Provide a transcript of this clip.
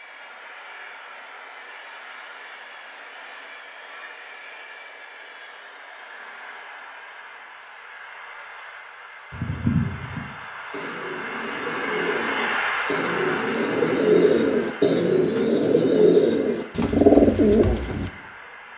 (no speech)